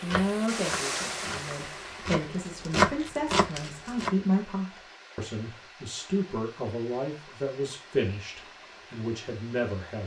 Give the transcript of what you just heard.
No, thank you. And kisses from the princess, because I eat my pie. The stupor of a life that was finished and which had never had